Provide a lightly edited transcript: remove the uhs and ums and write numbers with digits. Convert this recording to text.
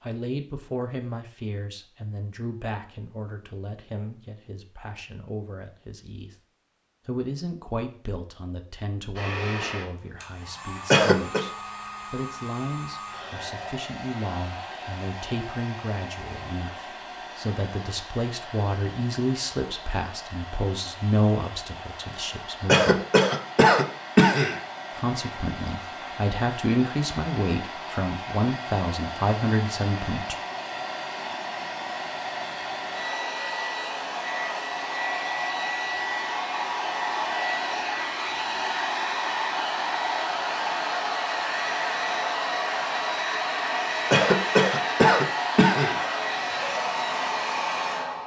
I laid before him my fears, and then drew back in order to let him get his passion over at his ease. Though it isn't quite built on the 10-to-1 ratio of your high-speed steamers, but its lines are sufficiently long and they're tapering gradually enough so that the displaced water easily slips past and poses no obstacle to the ship's movement. Consequently, I'd have to increase my weight from 1,507.2